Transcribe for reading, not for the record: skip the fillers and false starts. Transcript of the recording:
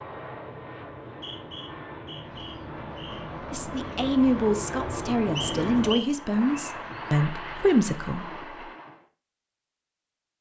Does the amiable Scots Terrier still enjoy his bones? And whimsical.